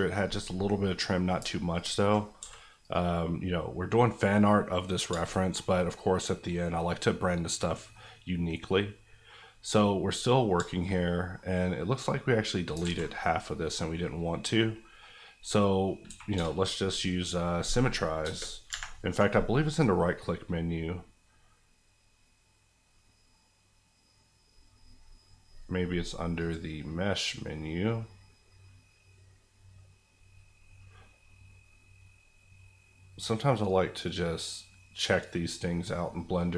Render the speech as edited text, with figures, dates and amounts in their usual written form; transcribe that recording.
It had just a little bit of trim, not too much though. You know, we're doing fan art of this reference, but of course at the end I like to brand the stuff uniquely. So we're still working here, and it looks like we actually deleted half of this and we didn't want to. So, you know, let's just use symmetrize. In fact, I believe it's in the right click menu. Maybe it's under the mesh menu. Sometimes I like to just check these things out in Blender.